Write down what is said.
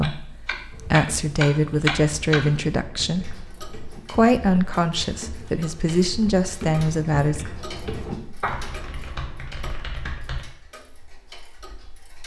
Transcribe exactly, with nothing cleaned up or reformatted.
answered David with a gesture of introduction, quite unconscious that his position just then was about as